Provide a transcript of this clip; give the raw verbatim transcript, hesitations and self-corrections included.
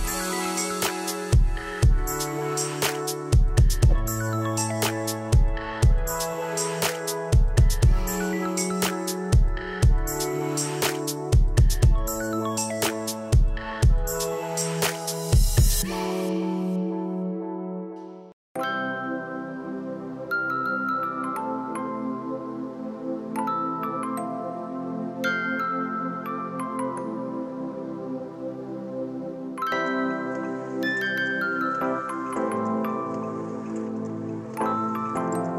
(no speech)